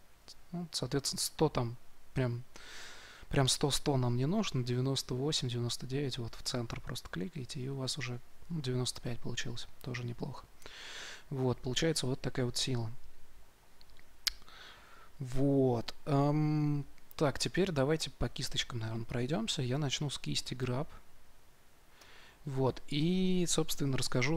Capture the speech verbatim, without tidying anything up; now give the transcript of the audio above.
Вот, соответственно, сто там прям, прям сто сто нам не нужно, девяносто восемь девяносто девять, вот в центр просто кликаете, и у вас уже ну, девяносто пять получилось, тоже неплохо. Вот, получается вот такая вот сила. Вот. Эм, так, теперь давайте по кисточкам, наверное, пройдемся. Я начну с кисти Grab. Вот, и, собственно, расскажу